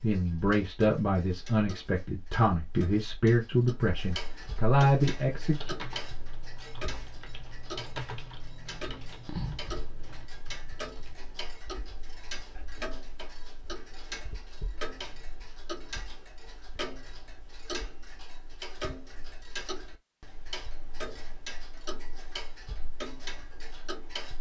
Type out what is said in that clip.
being braced up by this unexpected tonic to his spiritual depression. Calliope execute.